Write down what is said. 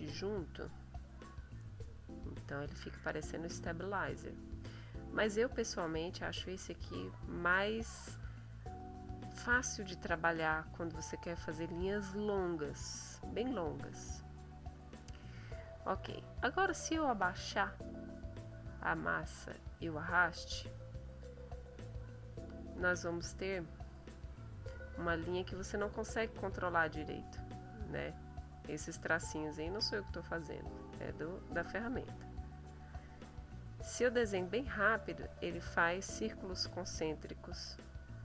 junto, então ele fica parecendo stabilizer. Mas eu pessoalmente acho esse aqui mais fácil de trabalhar quando você quer fazer linhas longas, bem longas. Ok, agora se eu abaixar a massa e o arraste, nós vamos ter uma linha que você não consegue controlar direito, né? Esses tracinhos aí não sou eu que estou fazendo, é da ferramenta. Se eu desenho bem rápido, ele faz círculos concêntricos